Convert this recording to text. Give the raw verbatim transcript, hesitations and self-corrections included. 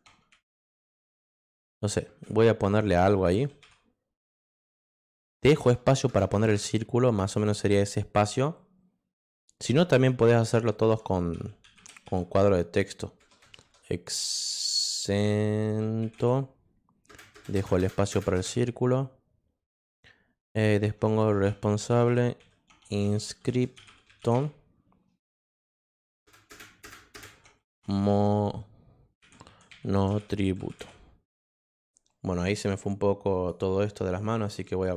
No sé, voy a ponerle algo ahí. Dejo espacio para poner el círculo, más o menos sería ese espacio. Si no, también podés hacerlo todos con, con cuadro de texto. Exento. Dejo el espacio para el círculo. Eh, despongo responsable. Inscripto. Monotributo. Bueno, ahí se me fue un poco todo esto de las manos, así que voy a